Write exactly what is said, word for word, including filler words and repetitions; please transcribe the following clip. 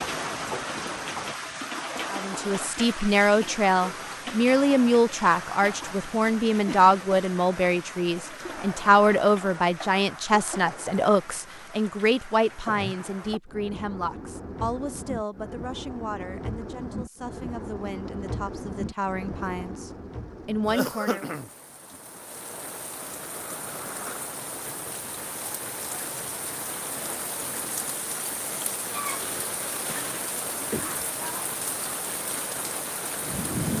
Out into a steep, narrow trail, merely a mule track arched with hornbeam and dogwood and mulberry trees, and towered over by giant chestnuts and oaks, and great white pines and deep green hemlocks. All was still but the rushing water and the gentle soughing of the wind in the tops of the towering pines. In one corner...